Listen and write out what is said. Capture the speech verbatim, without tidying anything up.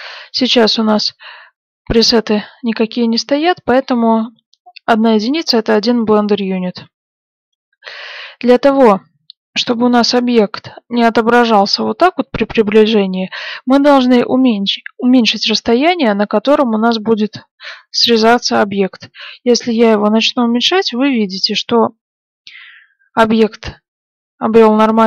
Сейчас у нас пресеты никакие не стоят, поэтому одна единица это один Blender Unit. Для того, чтобы у нас объект не отображался вот так вот при приближении, мы должны уменьшить, уменьшить расстояние, на котором у нас будет срезаться объект. Если я его начну уменьшать, вы видите, что объект обрел нормальный